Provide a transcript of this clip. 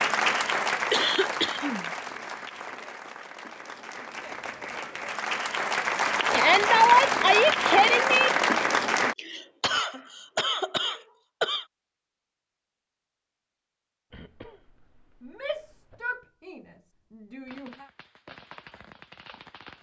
$10? Are you kidding me? Mr. Penis, do you have